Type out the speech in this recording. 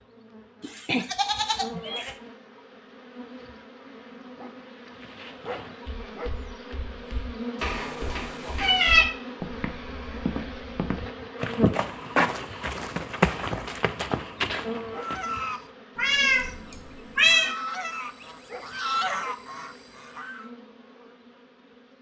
(no speech)